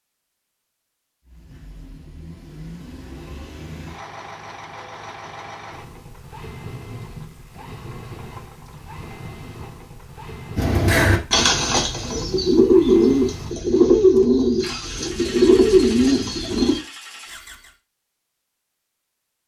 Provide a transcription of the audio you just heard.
(no speech)